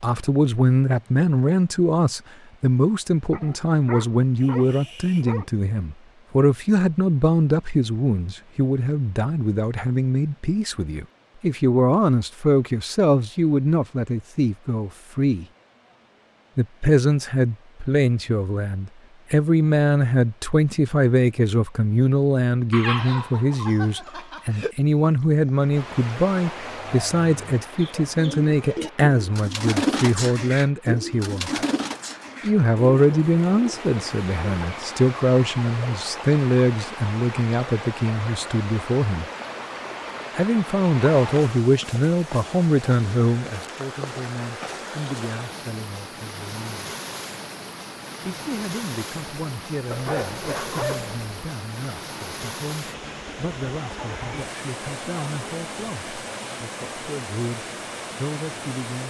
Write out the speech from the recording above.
Afterwards, when that man ran to us, the most important time was when you were attending to him. For if you had not bound up his wounds, he would have died without having made peace with you. If you were honest folk yourselves, you would not let a thief go free. The peasants had plenty of land. Every man had 25 acres of communal land given him for his use, and anyone who had money could buy, besides at 50 cents an acre, as much good freehold land as he wanted. "You have already been answered," said the hermit, still crouching on his thin legs and looking up at the king who stood before him. Having found out all he wished to know, Pahom returned home as portable man and began selling off his land. If he had only cut one here and there, it could have been bad enough for Pahom, but the rascal had actually cut down a whole clump. It got so good, so that he began